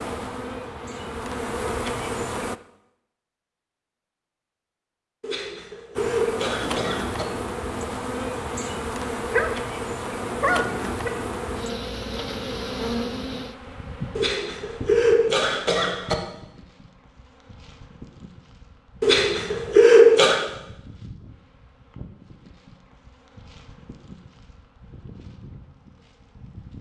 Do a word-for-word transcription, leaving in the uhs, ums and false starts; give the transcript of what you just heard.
(no speech)